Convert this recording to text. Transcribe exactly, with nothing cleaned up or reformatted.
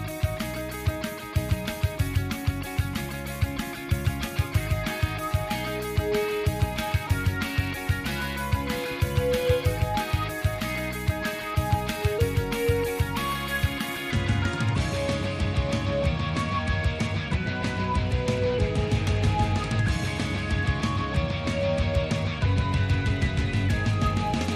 (no speech)